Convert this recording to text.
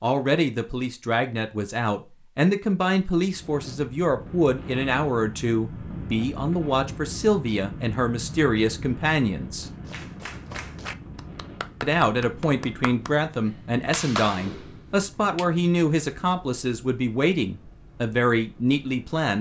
Already the police dragnet was out, and the combined police forces of Europe would, in an hour or two, be on the watch for Sylvia and her mysterious companions. Out at a point between Grantham and Essendine, a spot where he knew his accomplices would be waiting, a very neatly planned